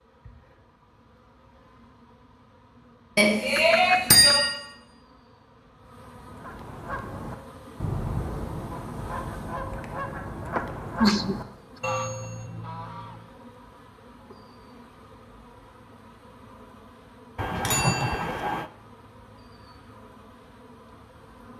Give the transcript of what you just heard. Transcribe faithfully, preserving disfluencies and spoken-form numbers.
(no speech)